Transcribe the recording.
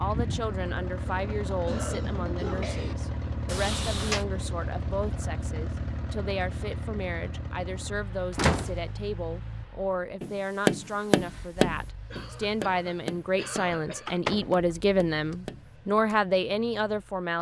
All the children under 5 years old sit among the nurses. The rest of the younger sort of both sexes, till they are fit for marriage, either serve those that sit at table, or, if they are not strong enough for that, stand by them in great silence and eat what is given them, nor have they any other formality